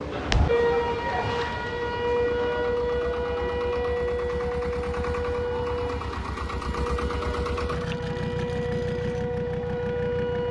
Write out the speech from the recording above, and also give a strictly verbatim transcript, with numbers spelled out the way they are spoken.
(no speech)